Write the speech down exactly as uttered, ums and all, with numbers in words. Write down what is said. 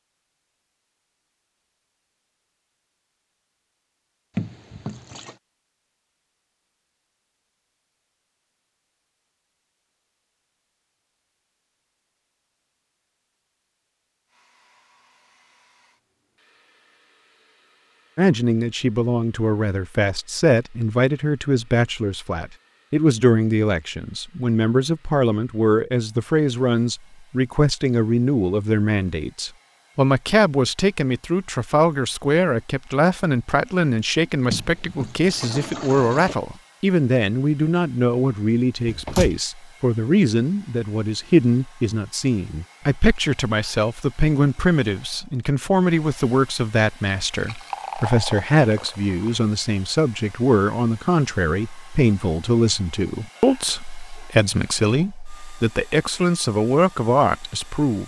Imagining that she belonged to a rather fast set, invited her to his bachelor's flat. It was during the elections, when members of Parliament were, as the phrase runs, requesting a renewal of their mandates. While my cab was taking me through Trafalgar Square, I kept laughing and prattling and shaking my spectacle case as if it were a rattle. Even then, we do not know what really takes place, for the reason that what is hidden is not seen. I picture to myself the Penguin Primitives, in conformity with the works of that master. Professor Haddock's views on the same subject were, on the contrary, painful to listen to. "Adds McSilly, that the excellence of a work of art is proved